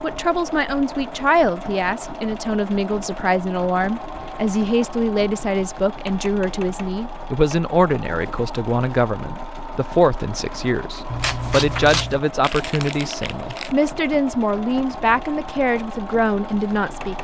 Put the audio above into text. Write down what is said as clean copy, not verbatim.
"What troubles my own sweet child?" he asked, in a tone of mingled surprise and alarm, as he hastily laid aside his book and drew her to his knee. It was an ordinary Costaguana government, the 4th in 6 years, but it judged of its opportunities sanely. Mr. Dinsmore leaned back in the carriage with a groan and did not speak.